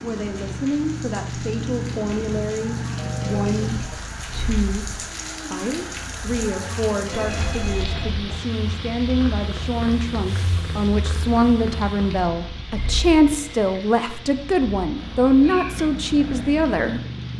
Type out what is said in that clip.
Were they listening to that fatal formulary 1, 2, 5? 3 or 4 dark figures could be seen standing by the shorn trunk on which swung the tavern bell. A chance still left, a good one, though not so cheap as the other.